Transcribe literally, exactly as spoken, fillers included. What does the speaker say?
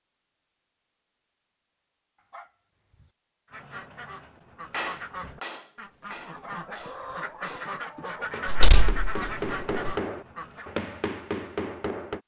(no speech)